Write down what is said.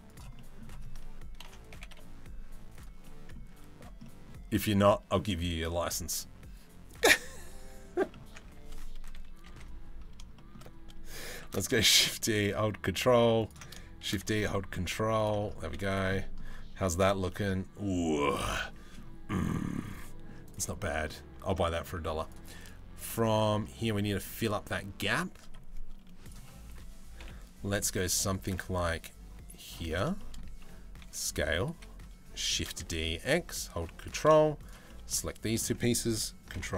If you're not, I'll give you your license. Let's go Shift D, hold Control. Shift D, hold Control. There we go. How's that looking? Ooh. It's not bad. I'll buy that for $1. From here, we need to fill up that gap. Let's go something like here. Scale. Shift D, X, hold Control. Select these two pieces. Control